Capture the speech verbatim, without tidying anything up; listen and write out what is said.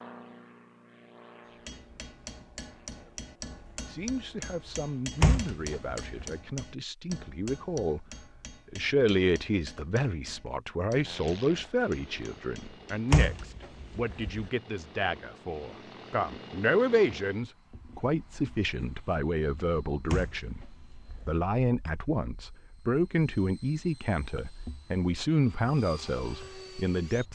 Seems to have some memory about it I cannot distinctly recall. Surely it is the very spot where I saw those fairy children. And next, what did you get this dagger for? Come, no evasions. Quite sufficient by way of verbal direction. The lion at once broke into an easy canter, and we soon found ourselves in the depths